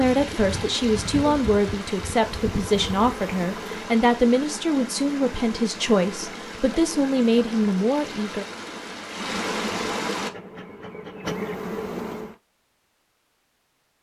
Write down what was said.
declared at first that she was too unworthy to accept the position offered her, and that the minister would soon repent his choice, but this only made him the more eager.